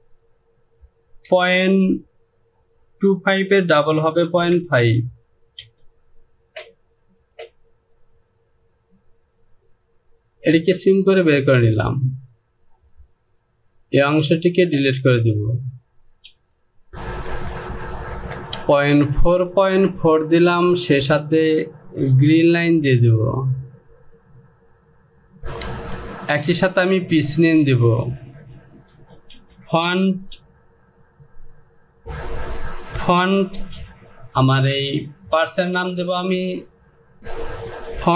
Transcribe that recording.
0.25 এর ডাবল হবে 0.5 এটাকে সিম করে বের করে নিলাম এই অংশটিকে ডিলিট করে দিব 0.4 দিলাম সেই সাথে গ্রিন লাইন দিয়ে দেব একই সাথে আমি পিস নেম দেব ফন্ট আমার এই পার্সের নাম দেব আমি